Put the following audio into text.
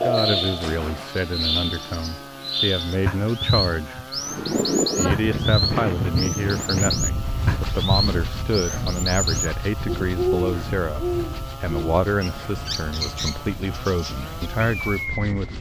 God of Israel, he said in an undertone. They have made no charge. The idiots have piloted me here for nothing. The thermometer stood on an average at 8 degrees below zero, and the water in the cistern was completely frozen. The entire group, pointing with